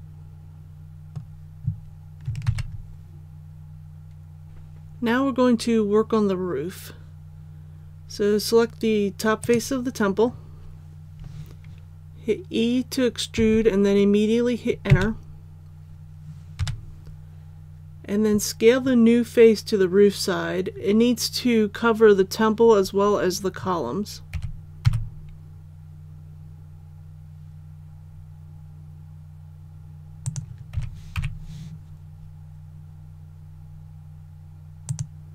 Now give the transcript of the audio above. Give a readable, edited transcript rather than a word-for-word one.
Now we're going to work on the roof. So select the top face of the temple, hit E to extrude, and then immediately hit enter. And then scale the new face to the roof side. It needs to cover the temple as well as the columns.